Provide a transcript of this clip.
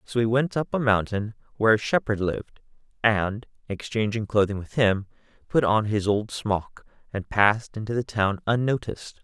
So he went up a mountain where a shepherd lived, and, exchanging clothing with him, put on his old smock, and passed into the town unnoticed.